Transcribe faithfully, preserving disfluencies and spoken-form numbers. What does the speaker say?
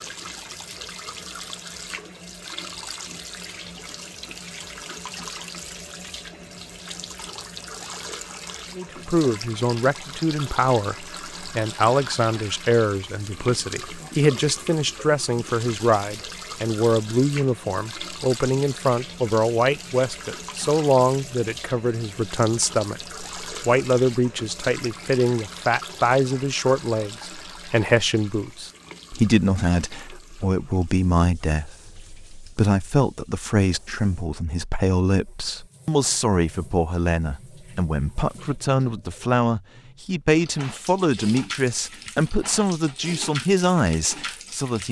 To prove his own rectitude and power, and Alexander's errors and duplicity. He had just finished dressing for his ride, and wore a blue uniform, opening in front over a white waistcoat so long that it covered his rotund stomach, white leather breeches tightly fitting the fat thighs of his short legs, and Hessian boots. He did not add, "or it will be my death," but I felt that the phrase trembled on his pale lips. I was sorry for poor Helena, and when Puck returned with the flower, he bade him follow Demetrius and put some of the juice on his eyes, so that he